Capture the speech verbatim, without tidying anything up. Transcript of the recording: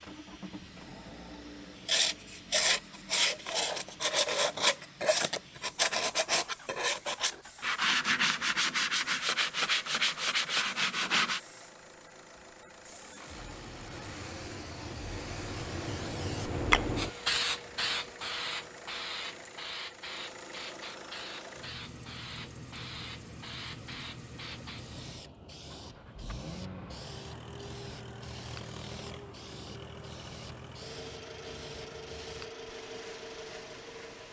(no speech)